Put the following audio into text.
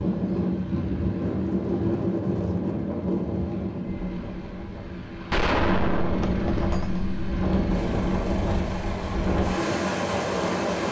(no speech)